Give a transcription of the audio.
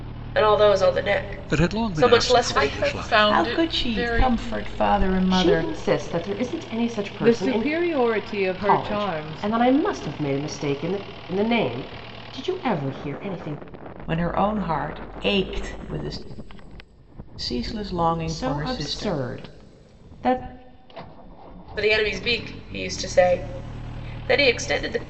and all those on the deck. That had long been so much less I have found how could she comfort father and mother? She insists that there isn't any such person. The superiority of her charms. And that I must have made a mistake in the name. Did you ever hear anything? When her own heart ached with a ceaseless longing for her sister. So absurd. That... For the enemy's beak, he used to say. Then he extended the